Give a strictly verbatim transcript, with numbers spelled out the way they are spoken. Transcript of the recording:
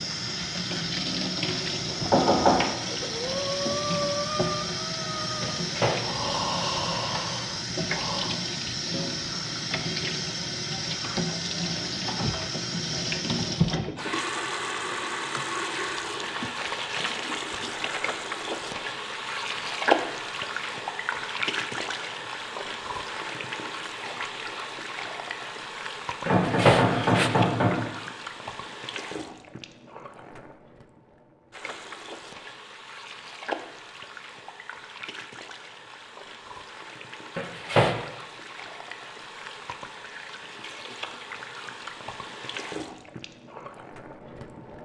(no speech)